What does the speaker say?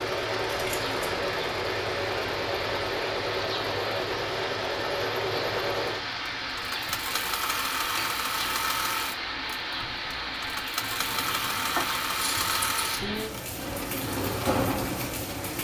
(no speech)